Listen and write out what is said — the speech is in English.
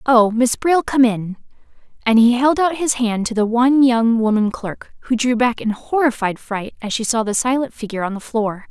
"Oh, Miss Brill, come in." And he held out his hand to the one young woman clerk, who drew back in horrified fright as she saw the silent figure on the floor.